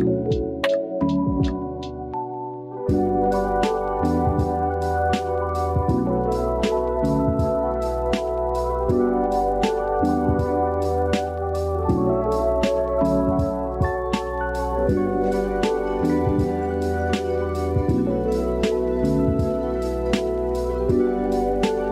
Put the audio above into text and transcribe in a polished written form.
(no speech)